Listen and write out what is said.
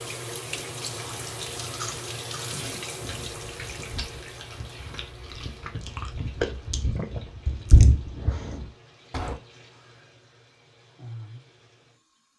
(no speech)